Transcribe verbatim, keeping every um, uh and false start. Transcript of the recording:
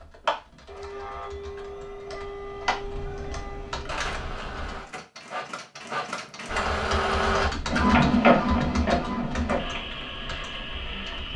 (no speech)